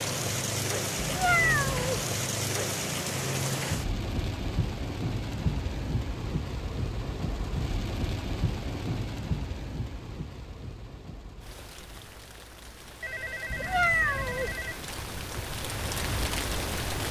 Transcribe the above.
(no speech)